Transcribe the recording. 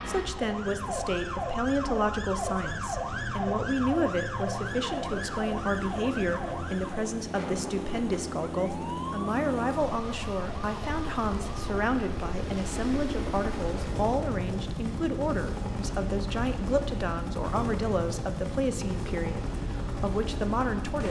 Such then was the state of paleontological science, and what we knew of it was sufficient to explain our behavior in the presence of this stupendous Golgotha. On my arrival on the shore, I found Hans surrounded by an assemblage of articles all arranged in good order of those giant glyptodons or armadillos of the Pliocene period, of which the modern tortoise